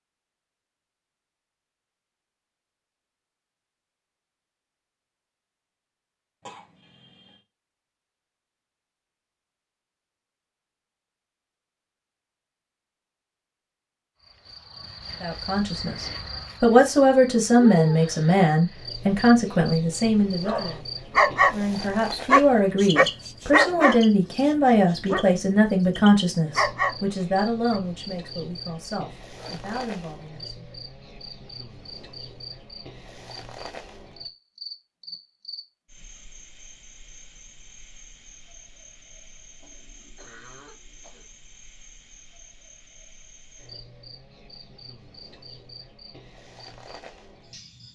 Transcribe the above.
Without consciousness. But whatsoever to some men makes a man, and consequently the same individual, wherein perhaps few are agreed, personal identity can by us be placed in nothing but consciousness, which is that alone which makes what we call self, without involving us.